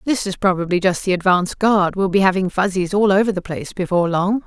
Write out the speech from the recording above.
This is probably just the advance guard. We'll be having fuzzies all over the place before long.